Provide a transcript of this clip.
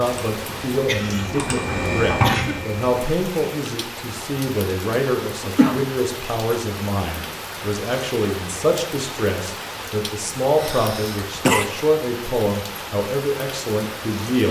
but to feel an indignant regret. But how painful is it to see that a writer of such rigorous powers of mind was actually in such distress that the small profit which so short a poem, however excellent, could yield